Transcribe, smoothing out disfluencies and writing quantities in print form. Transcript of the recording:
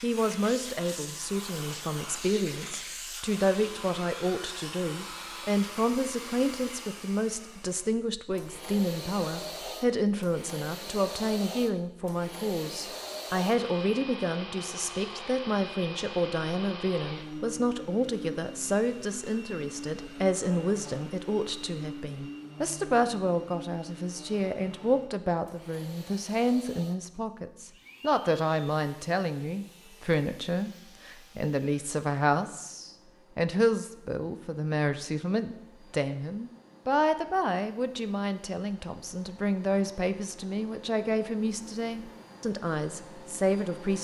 He was most able, certainly from experience, to direct what I ought to do, and from his acquaintance with the most distinguished Whigs then in power, had influence enough to obtain a hearing for my cause. I had already begun to suspect that my friendship for Diana Vernon was not altogether so disinterested as in wisdom it ought to have been. Mr. Butterwell got out of his chair and walked about the room with his hands in his pockets. Not that I mind telling you, furniture, and the lease of a house, and his bill for the marriage settlement, damn him. By the by, would you mind telling Thompson to bring those papers to me which I gave him yesterday? And eyes savoured of